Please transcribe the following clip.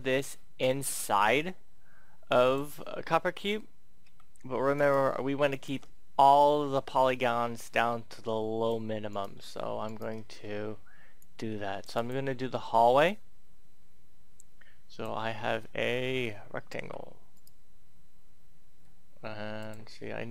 this inside of a copper cube, but remember we want to keep all of the polygons down to the low minimum, so I'm going to do that. So I'm going to do the hallway. So I have a rectangle, and see, I